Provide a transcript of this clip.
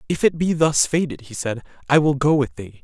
"If it be thus fated," he said, "I will go with thee."